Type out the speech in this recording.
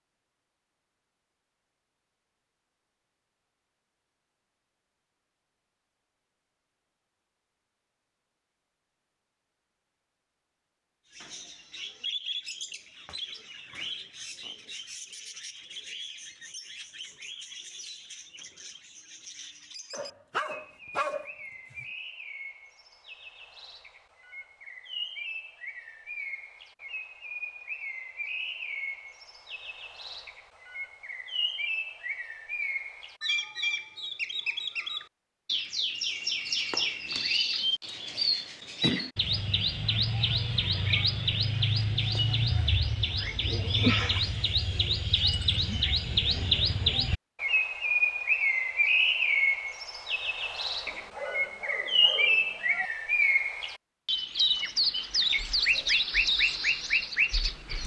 (no speech)